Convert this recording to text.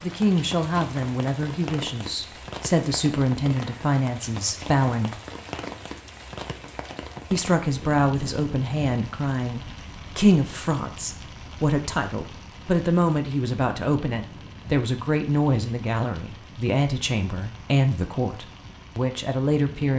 "The king shall have them whenever he wishes," said the superintendent of finances, bowing. He struck his brow with his open hand, crying, "King of France! What a title!" But at the moment he was about to open it, there was a great noise in the gallery, the antechamber, and the court, which at a later period